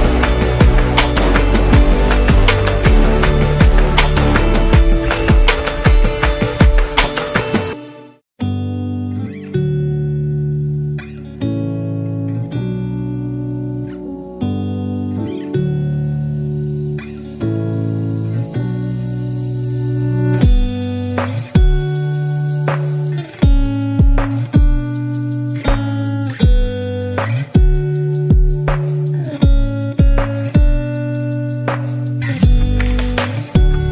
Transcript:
(no speech)